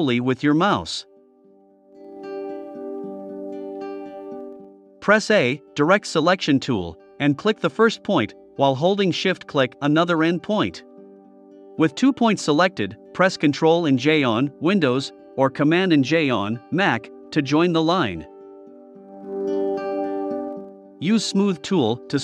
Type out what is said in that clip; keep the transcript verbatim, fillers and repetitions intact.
with your mouse. Press A, Direct Selection tool, and click the first point, while holding Shift click another end point. With two points selected, press Control and J on Windows or Command and J on Mac to join the line. Use Smooth tool to